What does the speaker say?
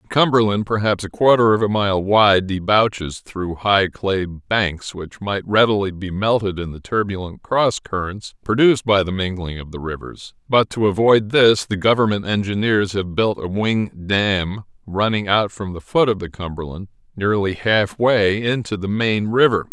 Cumberland, perhaps a quarter of a mile wide, debouches through high clay banks which might readily be melted in the turbulent cross-currents produced by the mingling of the rivers. But to avoid this, the government engineers have built a wing dam running out from the foot of the Cumberland, nearly halfway into the main river.